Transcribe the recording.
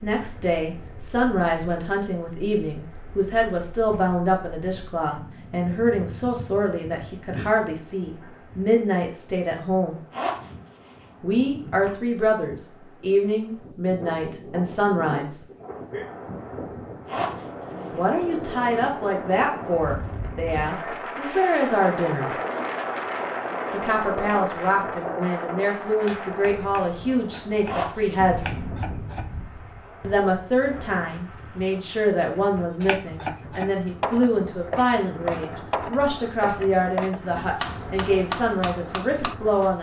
Next day, Sunrise went hunting with Evening, whose head was still bound up in a dishcloth, and hurting so sorely that he could hardly see. Midnight stayed at home. We are 3 brothers, Evening, Midnight, and Sunrise. What are you tied up like that for? They asked. Where is our dinner? The Copper Palace rocked in the wind, and there flew into the great hall a huge snake with 3 heads. Them a 3rd time, made sure that one was missing, and then he flew into a violent rage, rushed across the yard and into the hut, and gave Sunrise a terrific blow on the